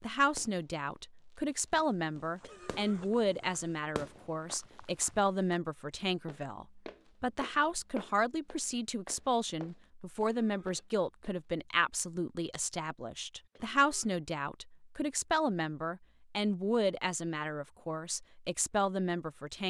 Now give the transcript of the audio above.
The House, no doubt, could expel a member, and would, as a matter of course, expel the member for Tankerville. But the House could hardly proceed to expulsion before the member's guilt could have been absolutely established. The House, no doubt, could expel a member, and would, as a matter of course, expel the member for Tankerville.